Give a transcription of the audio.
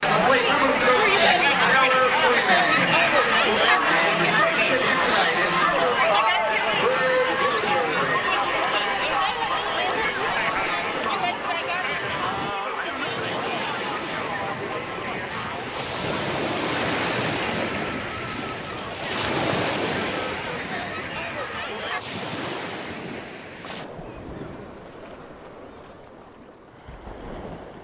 (no speech)